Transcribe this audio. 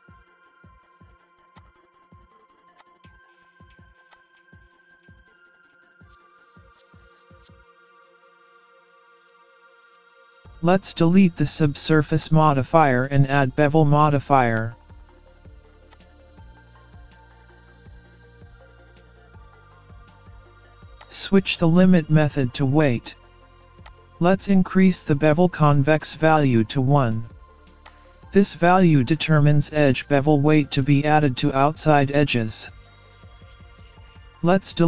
Let's delete the subsurface modifier and add bevel modifier. Switch the limit method to weight. Let's increase the bevel convex value to 1. This value determines edge bevel weight to be added to outside edges. Let's delete